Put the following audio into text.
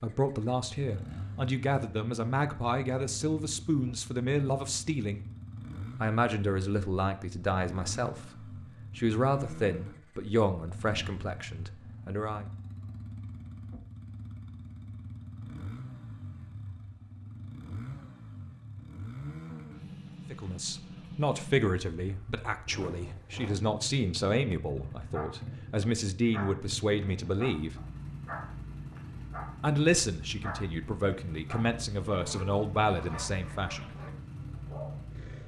I brought them last year, and you gathered them as a magpie gathers silver spoons for the mere love of stealing. I imagined her as little likely to die as myself. She was rather thin, but young and fresh-complexioned, and her eye... fickleness. Not figuratively, but actually. She does not seem so amiable, I thought, as Mrs. Dean would persuade me to believe. And listen, she continued provokingly, commencing a verse of an old ballad in the same fashion.